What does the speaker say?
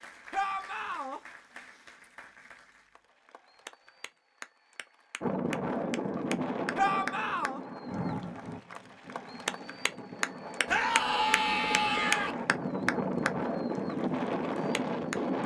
Come on! Come on!